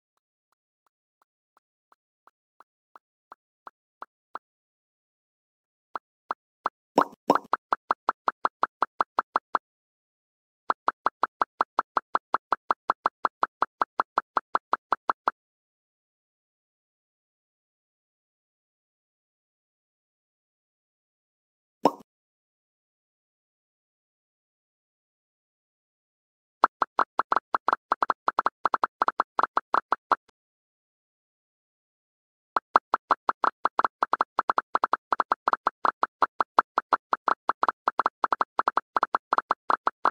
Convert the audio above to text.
(no speech)